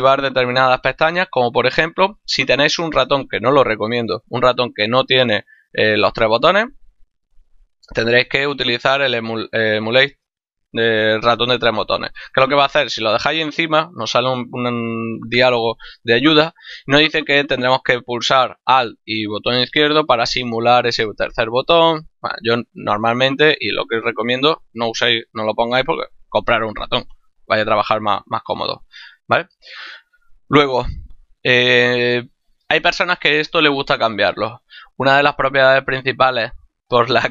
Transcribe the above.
determinadas pestañas, como por ejemplo, si tenéis un ratón, que no lo recomiendo, un ratón que no tiene los 3 botones, tendréis que utilizar el Emulate de ratón de 3 botones. ¿Qué es lo que va a hacer? Si lo dejáis encima, nos sale un diálogo de ayuda y nos dice que tendremos que pulsar Alt y botón izquierdo para simular ese tercer botón. Bueno, yo normalmente, y lo que os recomiendo, no lo pongáis porque comprar un ratón, vaya a trabajar más cómodo, ¿vale? Luego, hay personas que esto les gusta cambiarlo. Una de las propiedades principales por las